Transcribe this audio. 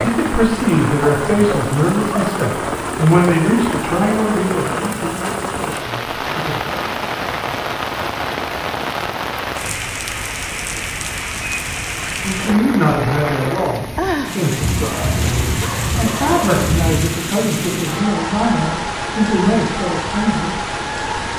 He could perceive that her face was nervously set, and when they reached the triangle of she knew not of that at all. And Bob recognized that the cousins took his meal time, and she made so crazy.